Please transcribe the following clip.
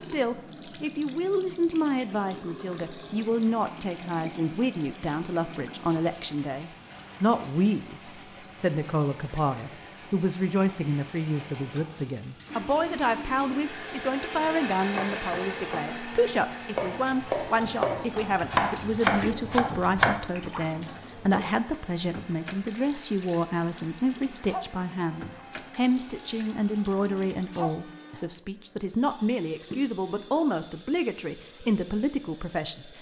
Still, if you will listen to my advice, Matilda, you will not take Hyacinth with you down to Luffbridge on election day. Not we, said Nicola Caparra, who was rejoicing in the free use of his lips again. A boy that I've palled with is going to fire a gun when the poll is declared. 2 shots if we've won, 1 shot if we haven't. It was a beautiful, bright October day, and I had the pleasure of making the dress you wore, Alison, every stitch by hand. Hem-stitching and embroidery and all. Of speech that is not merely excusable but almost obligatory in the political profession.